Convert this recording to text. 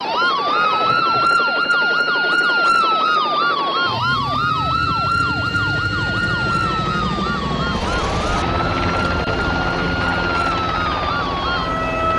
(no speech)